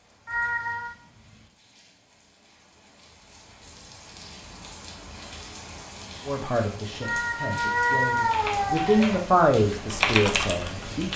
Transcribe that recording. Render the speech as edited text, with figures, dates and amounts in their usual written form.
Or part of the ship's tent exploded. Within the fires, the spirits said, each